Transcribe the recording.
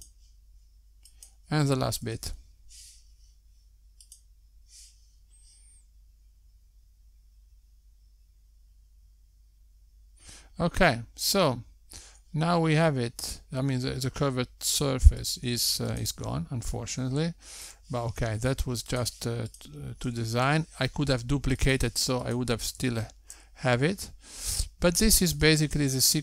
and the last bit. Okay, so now we have it. I mean, the curved surface is gone, unfortunately. But okay, that was just to design. I could have duplicated, so I would have still have it. But this is basically the